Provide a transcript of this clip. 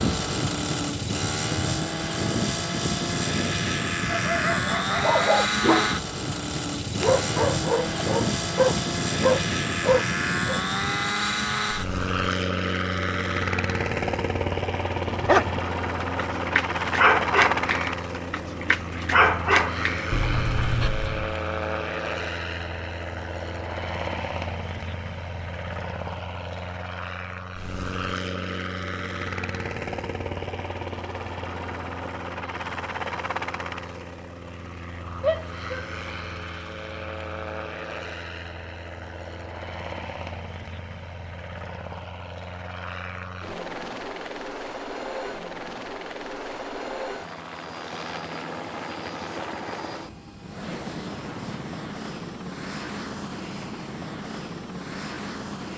(no speech)